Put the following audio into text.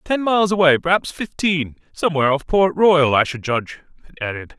10 miles away, perhaps 15, somewhere off Port Royal, I should judge," it added.